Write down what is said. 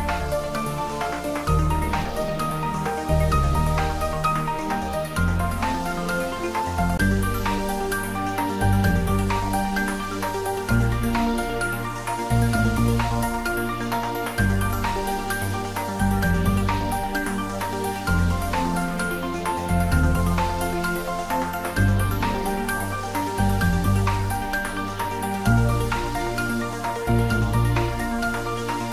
(no speech)